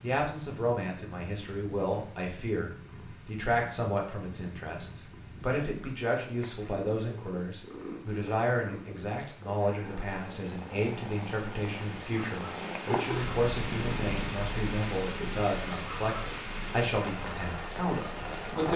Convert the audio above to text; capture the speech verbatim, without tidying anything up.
The absence of romance in my history will, I fear, detract somewhat from its interests, but if it be judged useful by those inquirers who desire an exact knowledge of the past as an aid to the interpretation of the future, which in the course of human things must resemble if it does not reflect it, I shall be content. Aldo, but